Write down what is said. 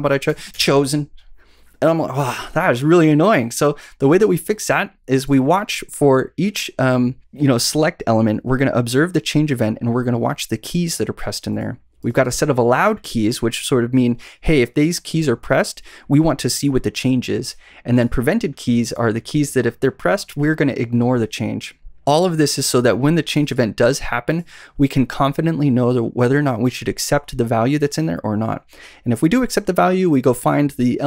but I tried chosen. And I'm like, oh, that is really annoying. So the way that we fix that is we watch for each, select element. We're going to observe the change event and we're going to watch the keys that are pressed in there. We've got a set of allowed keys, which sort of mean, hey, if these keys are pressed, we want to see what the change is. And then prevented keys are the keys that if they're pressed, we're going to ignore the change. All of this is so that when the change event does happen, we can confidently know whether or not we should accept the value that's in there or not. And if we do accept the value, we go find the